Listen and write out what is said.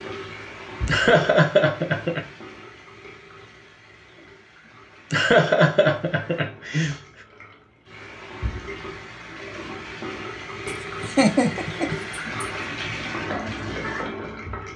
(no speech)